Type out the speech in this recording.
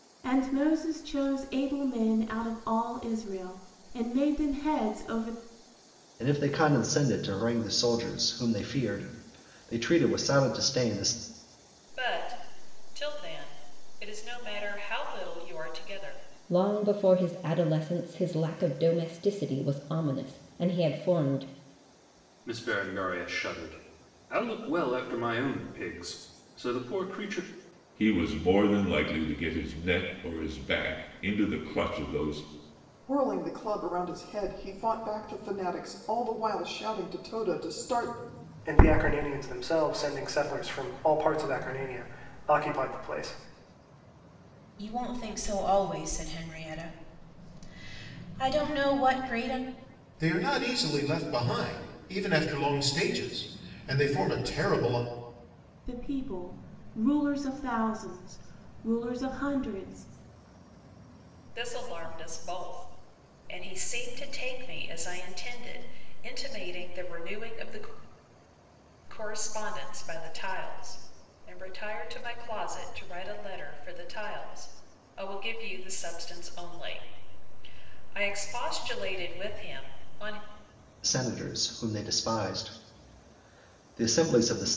And Moses chose able men out of all Israel, and made them heads over. And if they condescended to harangue the soldiers, whom they feared, they treated with silent disdain this. But, till then, it is no matter how little you are together. Long before his adolescence, his lack of domesticity was ominous, and he had formed. Miss Berengaria shuddered. I look well after my own pigs, so the poor creature... He was more than likely to get his neck or his back into the clutch of those. Whirling the club around his head, he fought back the fanatics, all the while shouting to Toda to start. And the Acarnanians themselves, sending settlers from all parts of Acarnania, occupied the place. You won't think so always, said Henrietta. I don't know what great... They are not easily left behind, even after long stages, and they form a terrible... The people, rulers of thousands, rulers of hundreds. This alarmed us both, and he seemed to take me as I intended, intimating the renewing of the correspondence by the tiles, and retired to my closet to write a letter for the tiles. I will give you the substance only. I expostulated with him on senators whom they despised. The assemblies of the